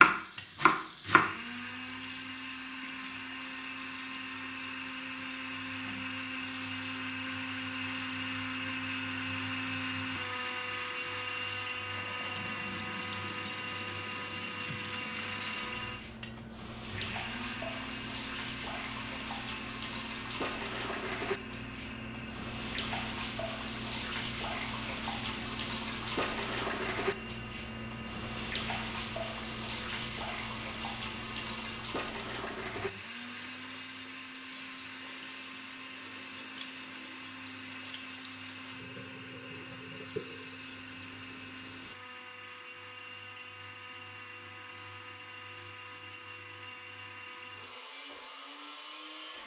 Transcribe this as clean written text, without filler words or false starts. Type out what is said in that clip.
(no speech)